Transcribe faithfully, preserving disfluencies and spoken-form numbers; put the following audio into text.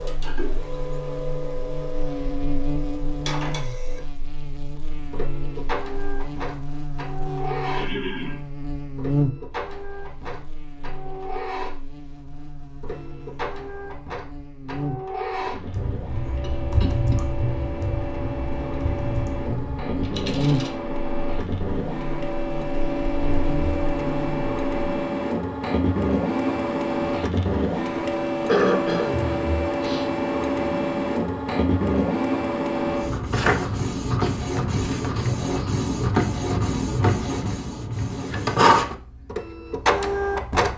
(no speech)